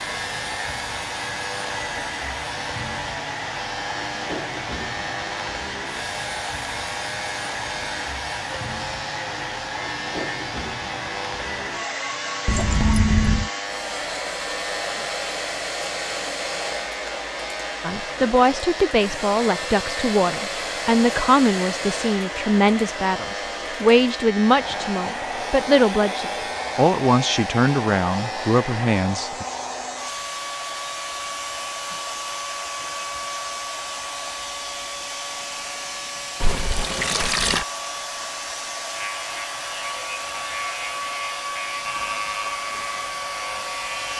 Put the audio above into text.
The boys took to baseball like ducks to water, and the common was the scene of tremendous battles, waged with much tumult, but little bloodshed. All at once she turned around, threw up her hands,